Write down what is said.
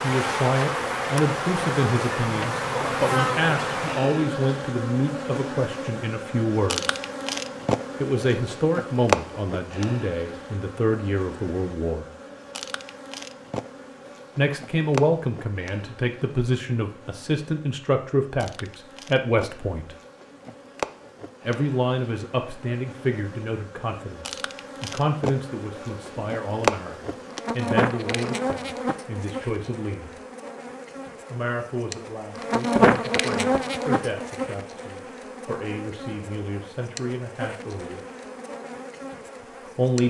He was quiet, unobtrusive in his opinions, but when asked, he always went to the meat of a question in a few words. It was a historic moment on that June day in the third year of the World War. Next came a welcome command to take the position of Assistant Instructor of Tactics at West Point. Every line of his upstanding figure denoted confidence, a confidence that was to inspire all America, and bade the world in this choice of leader. America was at last afraid her death at Chappaqua, for aid received nearly a century and a half earlier. Only